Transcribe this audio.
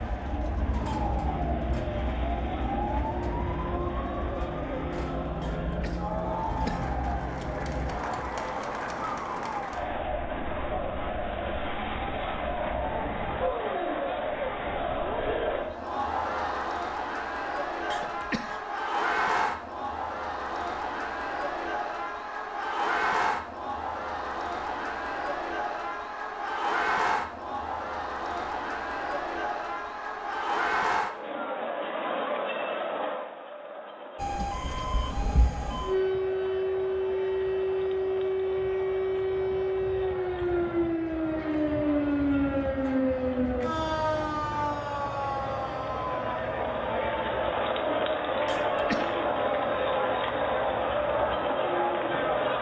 (no speech)